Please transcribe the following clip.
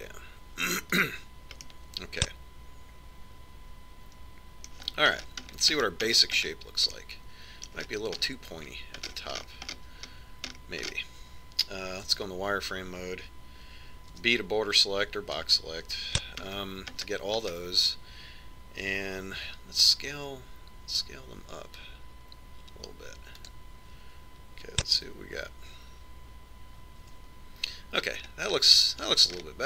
Yeah. Okay. Alright, let's see what our basic shape looks like. Might be a little too pointy at the top. Maybe. Let's go in the wireframe mode. B to border select or box select to get all those. And let's scale them up a little bit. Okay, let's see what we got. Okay, that looks a little bit better.